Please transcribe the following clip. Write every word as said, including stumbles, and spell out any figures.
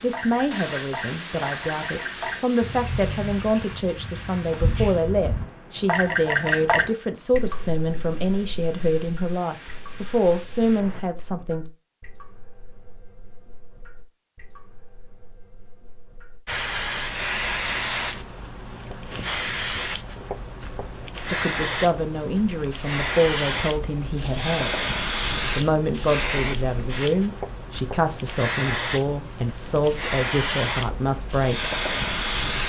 This may have arisen, but I doubt it, from the fact that having gone to church the Sunday before they left, she had there heard a different sort of sermon from any she had heard in her life. Before, sermons have something that could discover no injury from the fall they told him he had had. The moment Godfrey was out of the room, she cast herself on the floor and sobbed as if her heart must break.